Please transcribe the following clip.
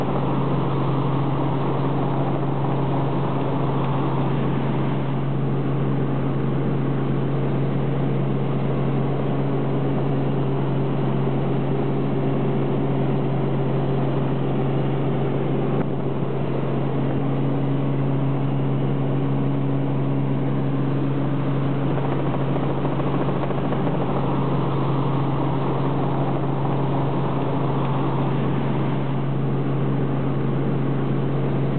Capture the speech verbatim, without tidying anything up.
(no speech)